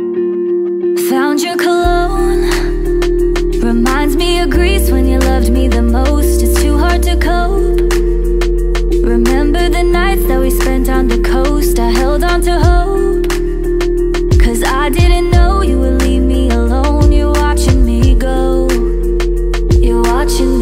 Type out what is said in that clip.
Found your cologne, reminds me of Greece when you loved me the most. It's too hard to cope. Remember the nights that we spent on the coast. I held on to hope, 'cause I didn't know you would leave me alone. You're watching me go, you're watching me.